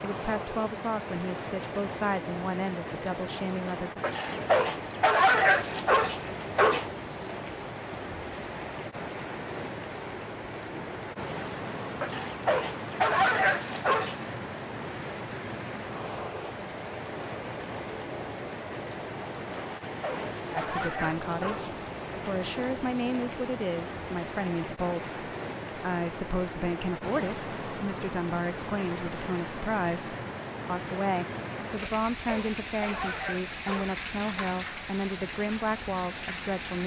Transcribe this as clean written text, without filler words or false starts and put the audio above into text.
It was past 12 o'clock when he had stitched both sides and one end of the double chamois leather. To Woodbine Cottage, for as sure as my name is what it is, my friend means bolt. I suppose the bank can afford it, Mr. Dunbar exclaimed with a tone of surprise. Walked away, so the brougham turned into Farrington Street and went up Snow Hill and under the grim black walls of dreadful